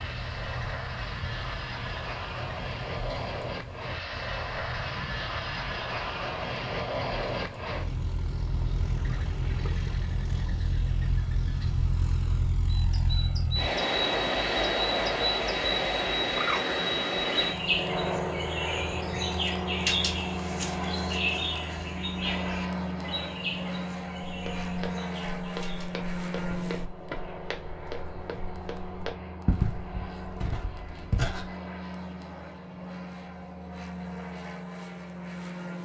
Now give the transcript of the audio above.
(no speech)